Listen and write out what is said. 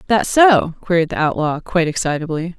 "That so?" queried the outlaw, quite excitably.